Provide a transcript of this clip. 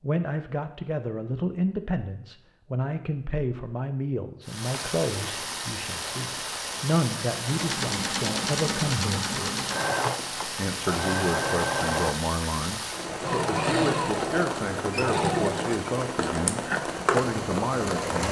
When I've got together a little independence, when I can pay for my meals and my clothes, you shall see. None that needeth life shall ever come here. Answered Google's question about Marline. So if she was prepared, thank her there before she is off again, according to my record.